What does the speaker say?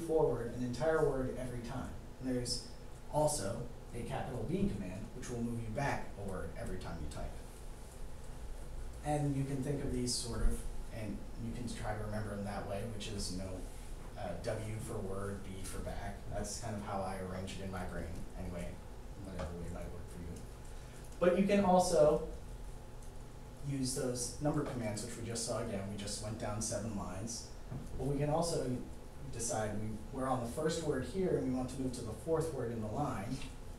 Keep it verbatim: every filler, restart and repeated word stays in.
forward an entire word every time. And there's also a capital B command, which will move you back a word every time you type. And you can think of these sort of, and you can try to remember them that way, which is, you know, uh, W for word, B for back. That's kind of how I arrange it in my brain. Anyway, whatever way might work for you. But you can also use those number commands, which we just saw again. We just went down seven lines. But we can also decide we, we're on the first word here and we want to move to the fourth word in the line.